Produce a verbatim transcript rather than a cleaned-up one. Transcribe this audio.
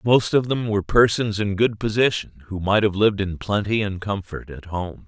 Most of them were persons in good position who might have lived in plenty and comfort at home.